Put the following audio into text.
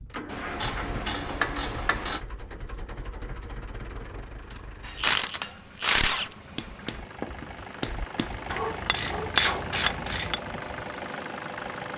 (no speech)